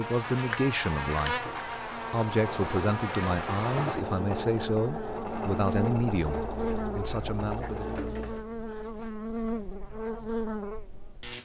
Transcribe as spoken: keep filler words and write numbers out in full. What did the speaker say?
It was the negation of life. Objects were presented to my eyes, if I may say so, without any medium, in such a manner that it